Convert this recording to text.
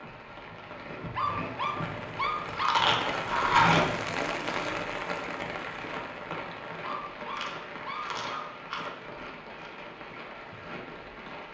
(no speech)